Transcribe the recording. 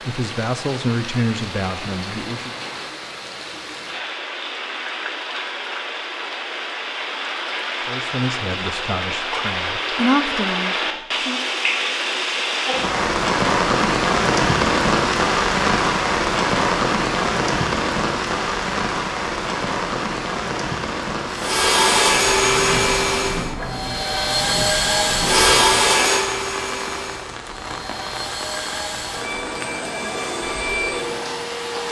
with his vassals and retainers about him. Placed on his head the Scottish crown. And afterward,